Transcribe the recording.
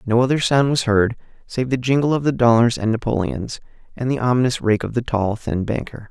No other sound was heard, save the jingle of the dollars and napoleons, and the ominous rake of the tall, thin banker.